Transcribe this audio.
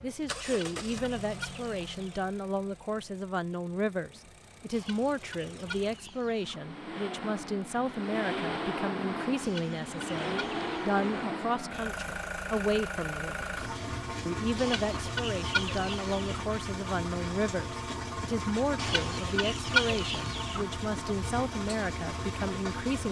This is true even of exploration done along the courses of unknown rivers. It is more true of the exploration, which must in South America become increasingly necessary, done across country, away from the rivers. Even of exploration done along the courses of unknown rivers. It is more true of the exploration, which must in South America become increasingly